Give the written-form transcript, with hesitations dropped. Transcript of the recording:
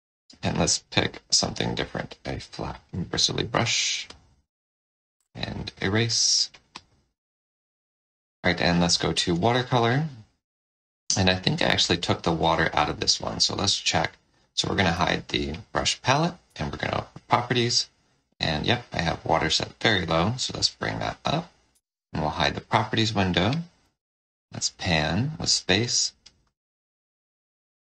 And let's pick something different, a flat and bristly brush, and erase. All right, and let's go to watercolor. And I think I actually took the water out of this one, so let's check. So we're gonna hide the brush palette, and we're gonna open properties. And yep, I have water set very low, so let's bring that up. And we'll hide the properties window. Let's pan with space.